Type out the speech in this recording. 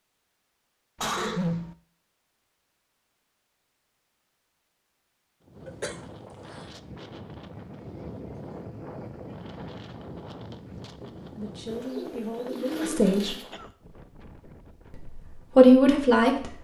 The children behold the stage. What he would have liked